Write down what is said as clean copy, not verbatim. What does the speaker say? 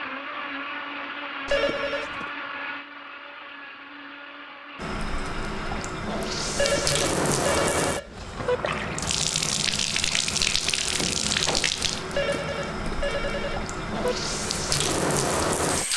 (no speech)